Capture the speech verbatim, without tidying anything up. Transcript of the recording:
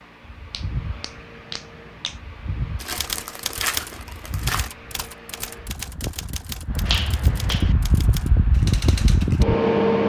(no speech)